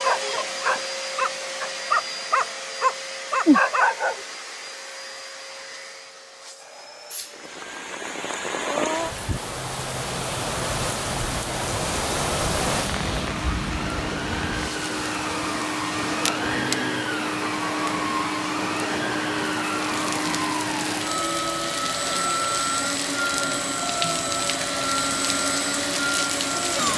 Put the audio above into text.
(no speech)